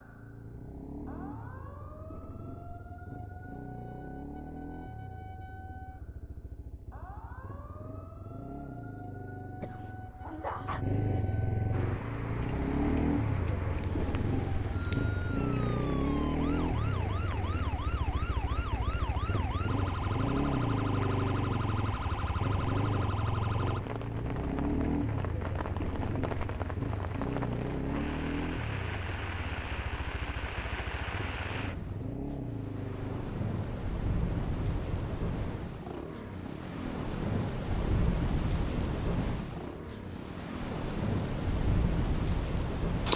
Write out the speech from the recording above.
(no speech)